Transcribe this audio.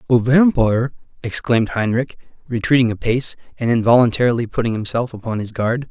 "A vampire!" exclaimed Heinrich, retreating a pace and involuntarily putting himself upon his guard.